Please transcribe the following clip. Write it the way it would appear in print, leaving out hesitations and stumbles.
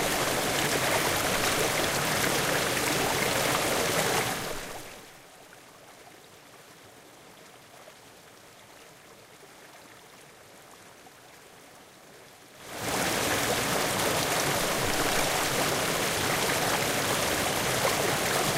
(no speech)